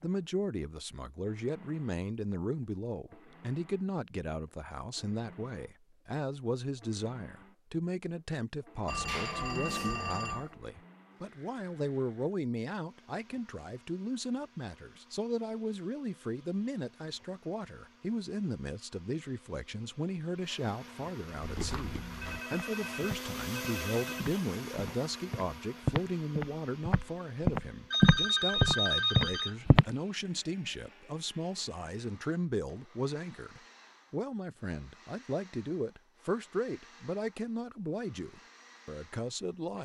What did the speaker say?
The majority of the smugglers yet remained in the room below, and he could not get out of the house in that way, as was his desire, to make an attempt if possible to rescue Hal Hartley. But while they were rowing me out, I contrived to loosen up matters, so that I was really free the minute I struck water. He was in the midst of these reflections when he heard a shout farther out at sea, and for the first time beheld dimly a dusky object floating in the water not far ahead of him. Just outside the breakers, an ocean steamship of small size and trim build was anchored. "Well, my friend, I'd like to do it, first rate, but I cannot oblige you. For a cussed lie